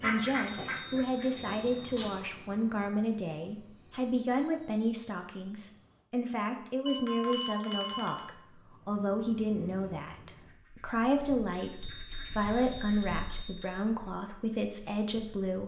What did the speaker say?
and Jess, who had decided to wash one garment a day, had begun with Benny's stockings. In fact, it was nearly 7 o'clock, although he didn't know that. Cry of delight, Violet unwrapped the brown cloth with its edge of blue.